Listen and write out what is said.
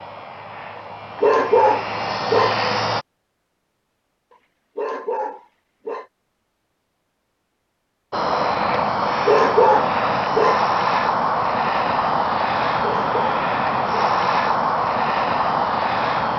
(no speech)